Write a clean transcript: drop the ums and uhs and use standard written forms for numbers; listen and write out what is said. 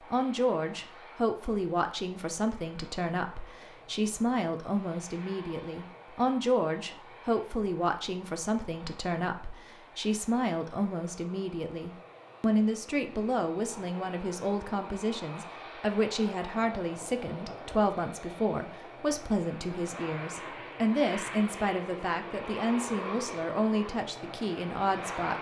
On George, hopefully watching for something to turn up, she smiled almost immediately. On George, hopefully watching for something to turn up, she smiled almost immediately. When in the street below whistling one of his old compositions, of which he had heartily sickened 12 months before, was pleasant to his ears. And this in spite of the fact that the unseen whistler only touched the key in odd spots.